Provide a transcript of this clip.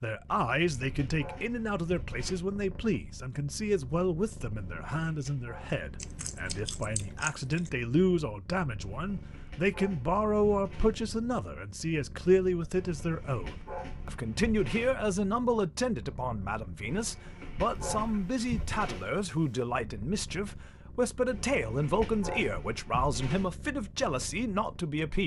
Their eyes they can take in and out of their places when they please, and can see as well with them in their hand as in their head, and if by any accident they lose or damage one, they can borrow or purchase another and see as clearly with it as their own. I've continued here as an humble attendant upon Madam Venus, but some busy tattlers who delight in mischief whispered a tale in Vulcan's ear which roused in him a fit of jealousy not to be appeased.